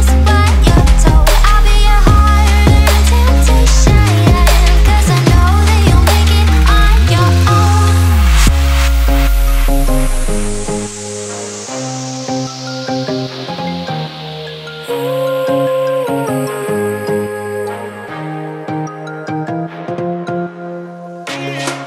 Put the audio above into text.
(no speech)